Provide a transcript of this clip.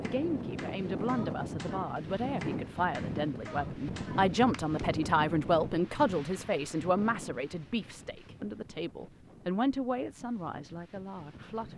The gamekeeper aimed a blunderbuss at the bard, but ere he could fire the deadly weapon, I jumped on the petty tyrant whelp and cudgeled his face into a macerated beefsteak under the table, and went away at sunrise like a lark fluttering